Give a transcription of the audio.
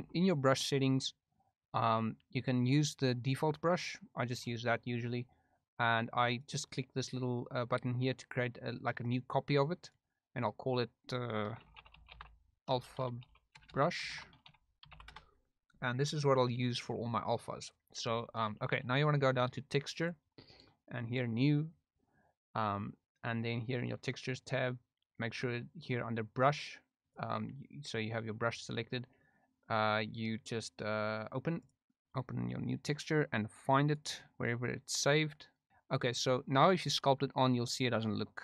In your brush settings, you can use the default brush. I just use that usually, and I just click this little button here to create like a new copy of it, and I'll call it alpha brush, and this is what I'll use for all my alphas. So okay, now you want to go down to texture, and here new, and then here in your textures tab, make sure here under brush, so you have your brush selected, you just open your new texture and find it wherever it's saved. Okay, so now if you sculpt it on, you'll see it doesn't look